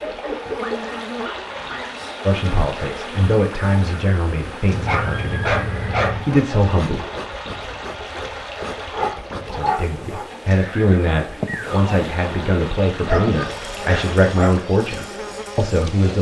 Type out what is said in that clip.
Russian politics, and though at times the general made faint contradiction, he did so humbly, with dignity. I had a feeling that once I had begun to play for Polina, I should wreck my own fortune. Also, he was